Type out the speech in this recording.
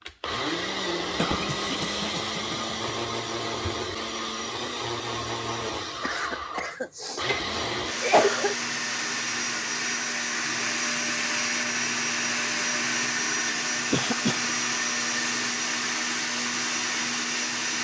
(no speech)